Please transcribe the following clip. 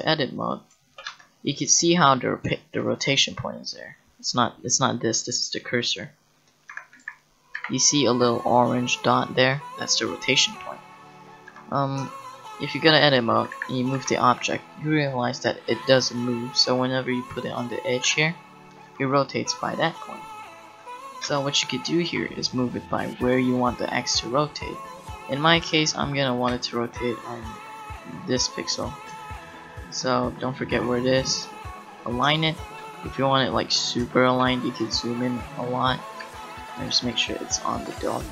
edit mode, you can see how the rotation point is there. It's not this is the cursor. You see a little orange dot there? That's the rotation point. If you go to edit mode and you move the object, you realize that it doesn't move, so whenever you put it on the edge here, it rotates by that point. So what you could do here is move it by where you want the X to rotate. In my case, I'm gonna want it to rotate on this pixel. So don't forget where it is. Align it. If you want it like super aligned, you can zoom in a lot and just make sure it's on the dot.